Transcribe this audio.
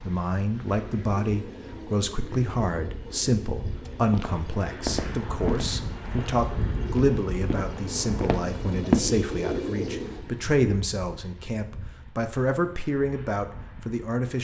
The mind, like the body, grows quickly hard, simple, uncomplex, and, of course, who talk glibly about the simple life when it is safely out of reach, betray themselves in camp by forever peering about for the artificial